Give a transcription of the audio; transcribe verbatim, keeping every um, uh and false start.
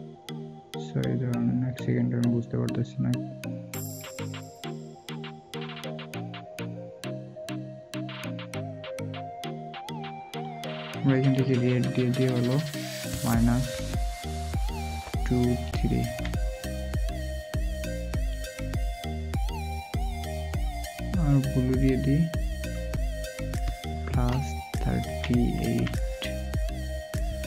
So এই ধরনের এক সেকেন্ড আমি বুঝতে পারতেছি না। আমরা এখান থেকে রেড দিয়ে দিয়ে হলো মাইনাস টু থ্রি, আর ব্লু দিয়ে দিই প্লাস থার্টি এইট।